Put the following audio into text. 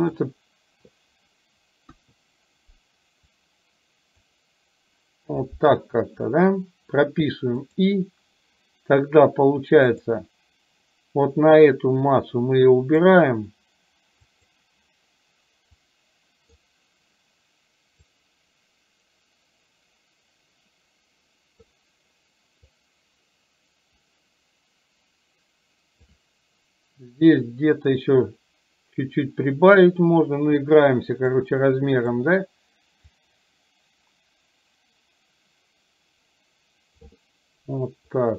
это вот так как-то, да, прописываем и тогда получается вот на эту массу мы ее убираем. Здесь где-то еще чуть-чуть прибавить можно, но играемся, короче, размером, да. Вот так.